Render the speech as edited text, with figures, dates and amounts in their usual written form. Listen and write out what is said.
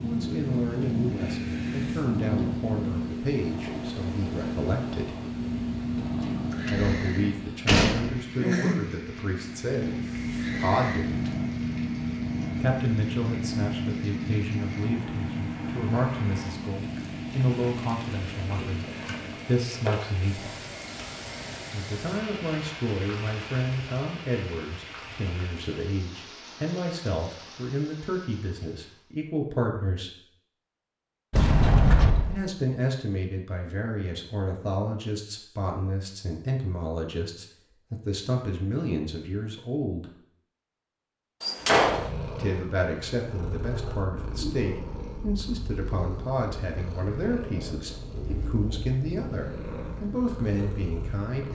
What's going on? I turned down the corner of the page so he recollected. I don't believe the child understood a word that the priest said. Todd didn't. Captain Mitchell had snatched at the occasion of leave-taking to remark to Mrs. Gould in a low, confidential muttered, "This marks a new one." At the time of my story, my friend Tom Edwards, 10 years of age, and myself were in the turkey business, equal partners. It has been estimated by various ornithologists, botanists, and entomologists that the stump is millions of years old. Tib, about accepting the best part of the steak, insisted upon Todd's having one of their pieces, and Coonskin the other, and both men being kind